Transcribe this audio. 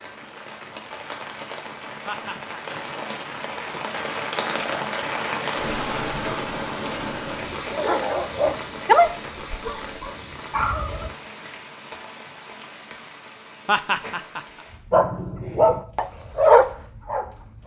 Come on.